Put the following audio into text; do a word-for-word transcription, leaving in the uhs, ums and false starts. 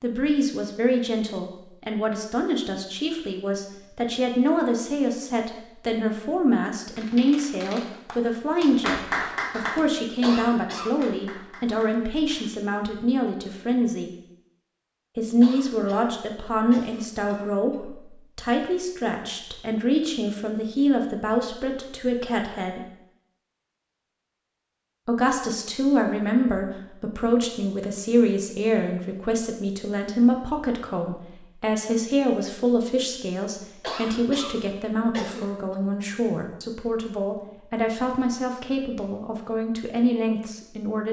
The breeze was very gentle, and what astonished us chiefly was that she had no other sails set than her foremast and mainsail with a flying jib. Of course she came down but slowly, and our impatience amounted nearly to frenzy. His knees were lodged upon a stout rope, tightly stretched, and reaching from the heel of the bowsprit to a cathead. Augustus, too, I remember, approached me with a serious air and requested me to lend him a pocket-comb, as his hair was full of fish scales, and he wished to get them out before going on shore. Supportable, and I felt myself capable of going to any lengths in order